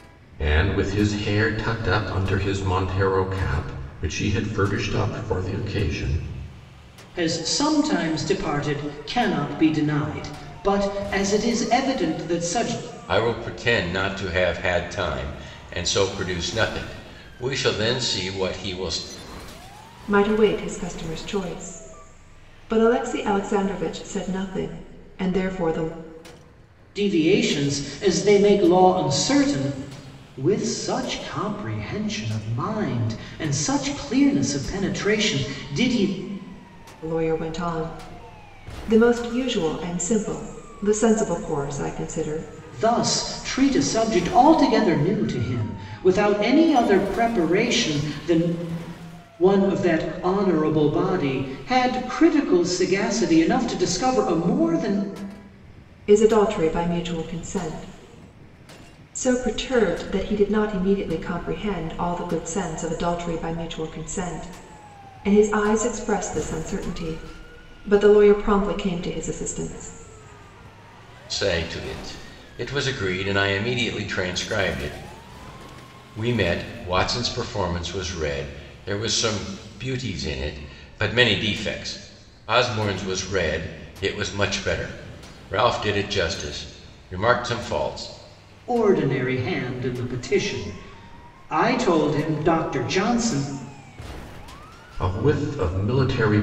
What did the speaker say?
and with his hair tucked up under his Montero cap, which he had furbished up for the occasion, has sometimes departed cannot be denied, but as it is evident that such... I will pretend not to have had time, and so produce nothing. We shall then see what he will... might await his customer's choice. But Alexei Alexandrovitch said nothing, and therefore the... deviations, as they make law uncertain, with such comprehension of mind, and such clearness of penetration, did he... The lawyer went on. The most usual and simple, the sensible course, I consider. Thus treat a subject altogether new to him, without any other preparation than one of that honorable body had critical sagacity enough to discover a more than... is adultery by mutual consent. So perturbed that he did not immediately comprehend all the good sense of adultery by mutual consent, and his eyes expressed this uncertainty. But the lawyer promptly came to his assistance. Say to it. It was agreed, and I immediately transcribed it. We met, Watson's performance was read, there was some beauties in it, but many defects. Osborne's was read, it was much better. Ralph did it justice, remarked some faults. Ordinary hand in the petition. I told him Dr. Johnson... A whiff of military